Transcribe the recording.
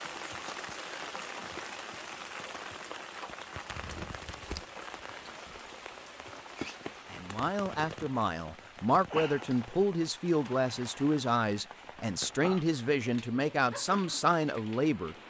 And mile after mile, Mark Weatherton pulled his field glasses to his eyes and strained his vision to make out some sign of labor